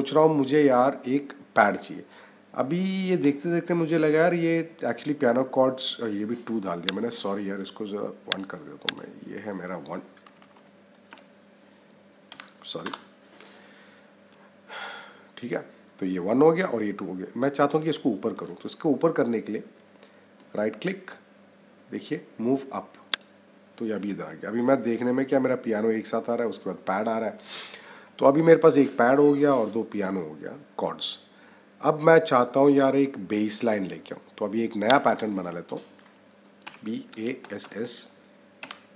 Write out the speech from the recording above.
सोच रहा हूँ मुझे यार एक पैड चाहिए। अभी ये देखते देखते मुझे लगा यार ये एक्चुअली पियानो कॉर्ड्स, ये भी 2 डाल दिया मैंने, सॉरी यार, इसको ज़रा 1 कर देता हूँ मैं। ये है मेरा 1, सॉरी, ठीक है। तो ये 1 हो गया और ये 2 हो गया। मैं चाहता हूँ कि इसको ऊपर करूँ, तो इसको ऊपर करने के लिए राइट क्लिक, देखिए मूव अप, तो ये अभी इधर आ गया। अभी मैं देखने में क्या मेरा पियानो एक साथ आ रहा है, उसके बाद पैड आ रहा है। तो अभी मेरे पास एक पैड हो गया और 2 पियानो हो गया कॉर्ड्स। अब मैं चाहता हूँ यार एक बेस लाइन लेके आऊँ, तो अभी एक नया पैटर्न बना लेता हूँ, BASS